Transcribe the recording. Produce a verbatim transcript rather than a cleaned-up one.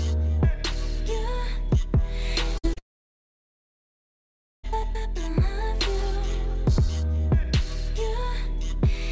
(no speech)